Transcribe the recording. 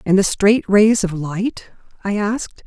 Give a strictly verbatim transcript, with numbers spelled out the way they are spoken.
In the straight rays of light? I asked.